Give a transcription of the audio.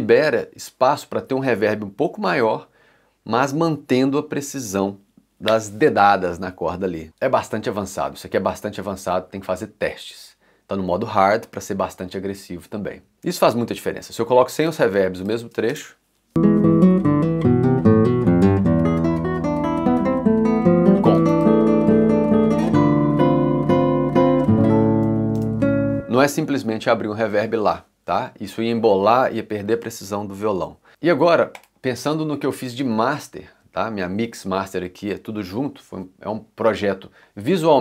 libera espaço para ter um reverb um pouco maior, mas mantendo a precisão das dedadas na corda ali. É bastante avançado, isso aqui é bastante avançado, tem que fazer testes. Tá no modo hard para ser bastante agressivo também. Isso faz muita diferença. Se eu coloco sem os reverbs o mesmo trecho, não é simplesmente abrir um reverb lá, tá? Isso ia embolar, ia perder a precisão do violão. E agora, pensando no que eu fiz de master, tá? Minha mix master aqui é tudo junto, é um projeto visualmente